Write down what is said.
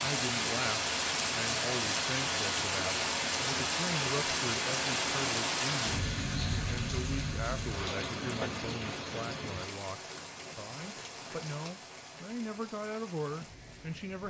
I didn't laugh. I am always thankful for that. But the train ruptured every cartilage in me, and for weeks afterward I could hear my bones clack when I walked. Cry? But no, I never got out of order, and she never